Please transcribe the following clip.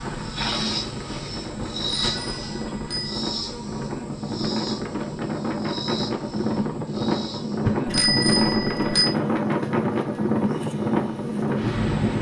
(no speech)